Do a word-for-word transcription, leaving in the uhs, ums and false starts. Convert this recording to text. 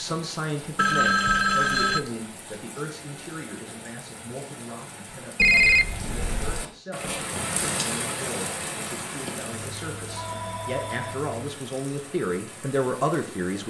Some scientific men held the opinion that the Earth's interior is a mass of molten rock and pent-up water, and that the Earth itself is a core which is cooled down at the surface. Yet, after all, this was only a theory, and there were other theories which